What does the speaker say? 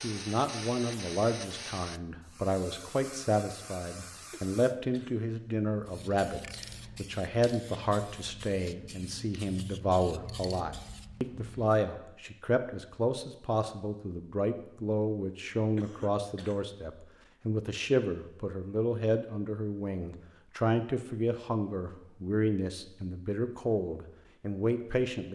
He was not one of the largest kind, but I was quite satisfied, and left him to his dinner of rabbits, which I hadn't the heart to stay and see him devour alive. Take the fly out. She crept as close as possible to the bright glow which shone across the doorstep, and with a shiver put her little head under her wing, trying to forget hunger, weariness, and the bitter cold, and wait patiently